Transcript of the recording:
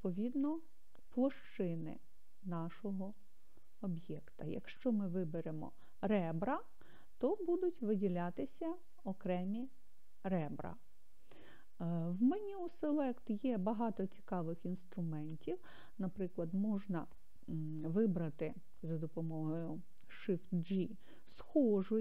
відповідно площини нашого об'єкта. Якщо ми виберемо ребра, то будуть виділятися окремі ребра. В меню Select є багато цікавих інструментів. Наприклад, можна вибрати за допомогою Shift-G схожу